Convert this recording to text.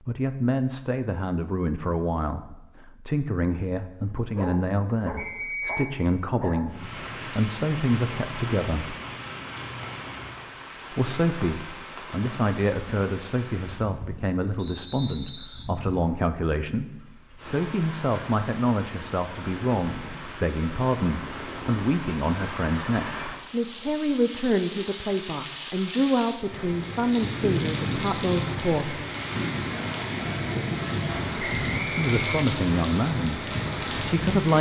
But yet men stay the hand of ruin for a while, tinkering here and putting in a nail there, stitching and cobbling, and so things are kept together. Well, Sophie, and this idea occurred as Sophie herself became a little despondent after long calculation, Sophie herself might acknowledge herself to be wrong, begging pardon, and weeping on her friend's neck. Miss Terry returned to the play box and drew out between thumb and finger the pot roast pork. He was a promising young man. She could have liked